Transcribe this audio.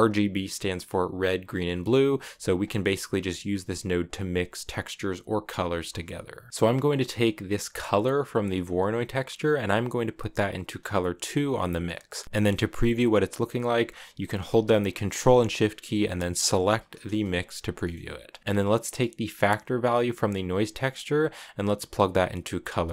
RGB stands for red, green, and blue, so we can basically just use this node to mix textures or colors together. So I'm going to take this color from the Voronoi texture and I'm going to put that into color 2 on the mix. And then to preview what it's looking like, you can hold down the Control and Shift key and then select the mix to preview it. And then let's take the factor value from the noise texture and let's plug that into color